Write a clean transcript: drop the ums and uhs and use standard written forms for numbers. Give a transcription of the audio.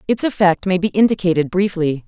Its effect may be indicated briefly.